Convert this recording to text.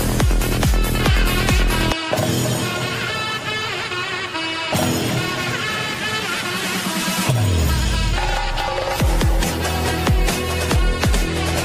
(no speech)